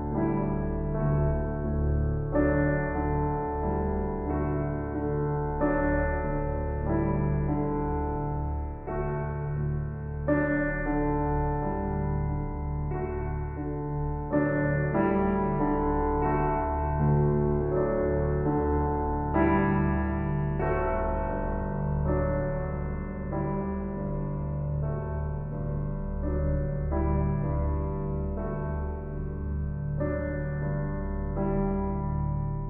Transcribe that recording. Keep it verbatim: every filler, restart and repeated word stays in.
(no speech)